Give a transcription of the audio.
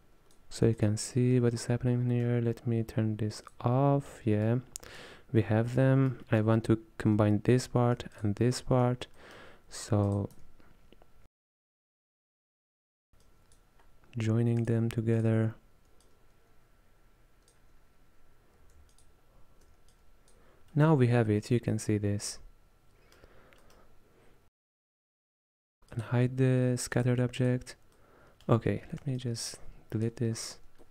So you can see what is happening here. Let me turn this off. Yeah, we have them. I want to combine this part and this part. So joining them together. Now we have it. You can see this. And hide the scattered object. Okay, let me just delete this.